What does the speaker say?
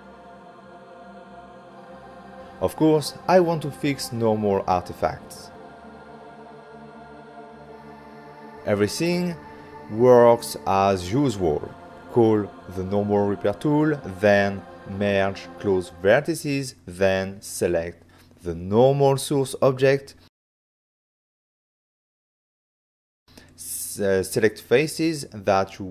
Of course, I want to fix no more artifacts. Everything works as usual. Call the normal repair tool, then merge close vertices, then select the normal source object, select faces that you